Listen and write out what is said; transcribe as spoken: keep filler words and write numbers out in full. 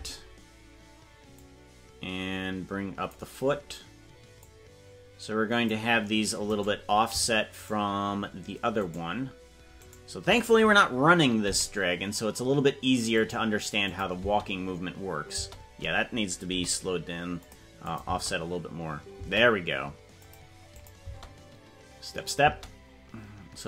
and bring up the foot. So we're going to have these a little bit offset from the other one. So thankfully we're not running this dragon, so it's a little bit easier to understand how the walking movement works. Yeah, that needs to be slowed down, uh, offset a little bit more. There we go. Step, step.